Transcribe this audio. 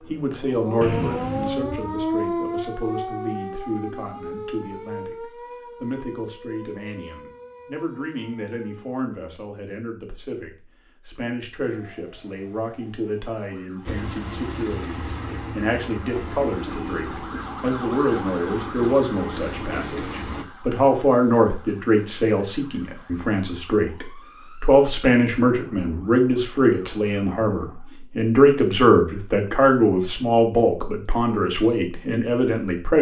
He would sail northward in search of the strait that was supposed to lead through the continent to the Atlantic, the mythical Strait of Anian. Never dreaming that any foreign vessel had entered the Pacific, Spanish treasure ships lay rocking to the tide in fancied security, and actually dipped colors to Drake. As the world knows, there was no such passage. But how far north did Drake sail seeking it? In Francis Drake. 12 Spanish merchantmen, rigged as frigates, lay in the harbor, and Drake observed that cargo of small bulk but ponderous weight, and evidently precious,